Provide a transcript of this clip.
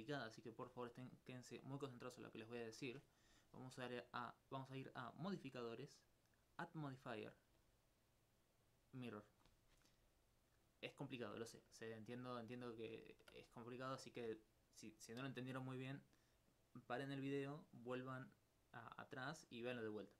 Así que por favor quédense muy concentrados en lo que les voy a decir. Vamos a ir a modificadores, add modifier, mirror. Es complicado, lo sé. Entiendo que es complicado, así que si no lo entendieron muy bien, paren el video, vuelvan atrás y véanlo de vuelta.